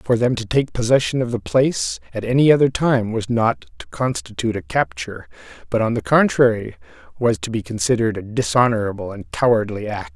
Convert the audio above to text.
For them to take possession of the place at any other time was not to constitute a capture, but on the contrary was to be considered a dishonorable and cowardly act.